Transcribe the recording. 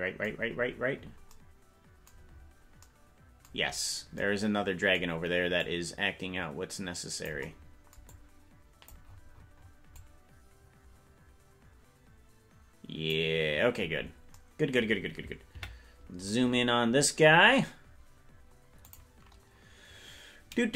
Right. Yes, there is another dragon over there that is acting out what's necessary. Yeah, okay, good. Good. Zoom in on this guy.